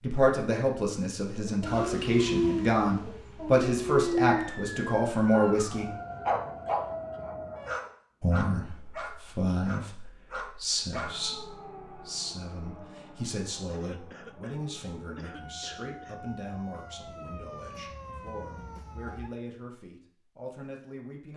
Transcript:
Part of the helplessness of his intoxication had gone, but his first act was to call for more whiskey. 4, 5, 6, 7, he said slowly, wetting his finger and making straight up and down marks on the window ledge, the floor, where he lay at her feet, alternately weeping